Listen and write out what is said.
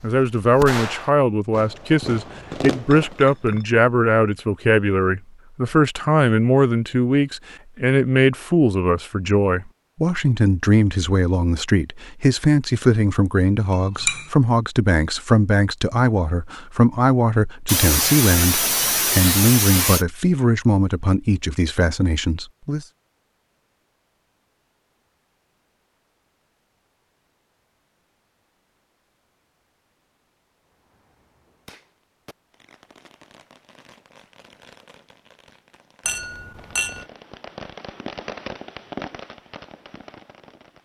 As I was devouring the child with last kisses, it brisked up and jabbered out its vocabulary. The first time in more than 2 weeks, and it made fools of us for joy. Washington dreamed his way along the street, his fancy flitting from grain to hogs, from hogs to banks, from banks to Eyewater, from Eyewater to Tennessee land, and lingering but a feverish moment upon each of these fascinations.